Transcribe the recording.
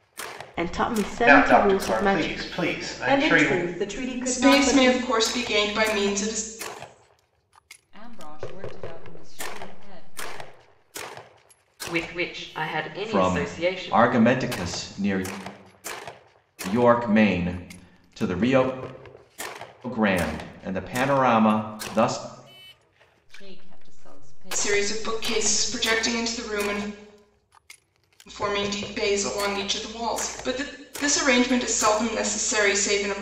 and taught me 70 rules of magic. Please. And in truth, the treaty could Space may of course be gained by means of his... Ambrosch worked it out in his sheer head. With which I had any association. From Argamenticus near York, Maine, to the Rio Grande, and the panorama thus... A series of bookcases projecting into the room and forming deep bays along each of the walls. But this arrangement is seldom necessary save in a